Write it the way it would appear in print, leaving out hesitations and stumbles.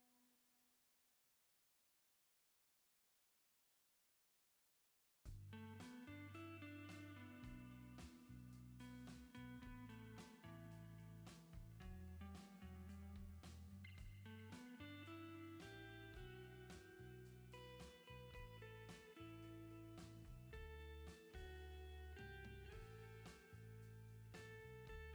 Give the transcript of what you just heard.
(no speech)